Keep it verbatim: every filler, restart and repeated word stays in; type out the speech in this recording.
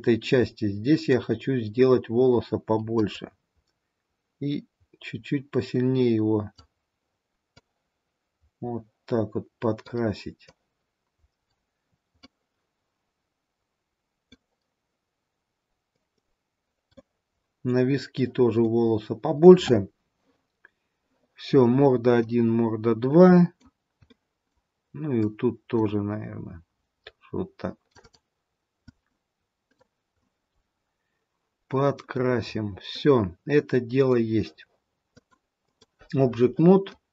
этой части. Здесь я хочу сделать волоса побольше и чуть-чуть посильнее его вот так вот подкрасить. На виски тоже волоса побольше. Все, морда один, морда два. Ну и вот тут тоже, наверное. Вот так. Подкрасим. Все, это дело есть. Object Mode.